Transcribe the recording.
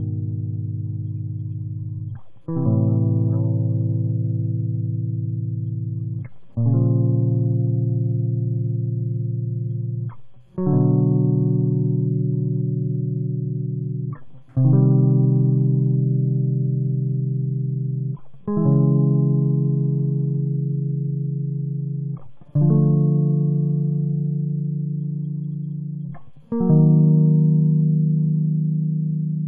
(no speech)